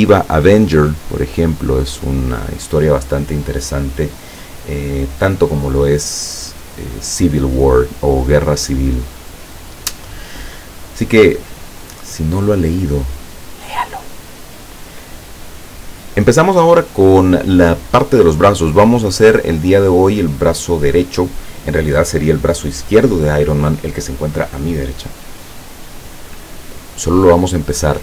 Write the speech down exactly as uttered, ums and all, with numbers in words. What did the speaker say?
Viva Avenger, por ejemplo, es una historia bastante interesante, eh, tanto como lo es eh, Civil War o Guerra Civil. Así que, si no lo ha leído, léalo. Empezamos ahora con la parte de los brazos. Vamos a hacer el día de hoy el brazo derecho. En realidad sería el brazo izquierdo de Iron Man, el que se encuentra a mi derecha. Solo lo vamos a empezar